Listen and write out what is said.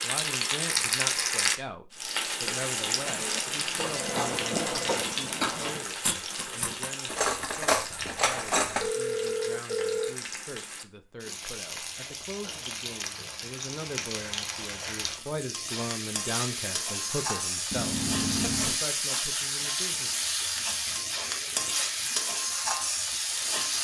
Rodney Grant did not strike out, but nevertheless, he still allowed him to keep the players, and the Giants fired an easy grounder and threw Kurtz to the third putout. At the close of the game, there was another player on the field who was quite as glum and downcast as Hooker himself. Professional pitching in the business.